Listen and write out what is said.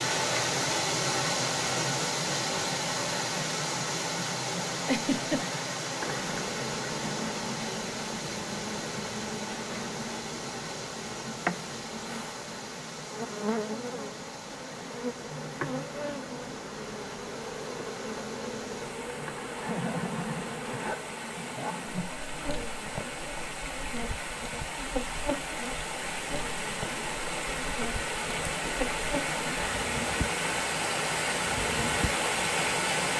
(no speech)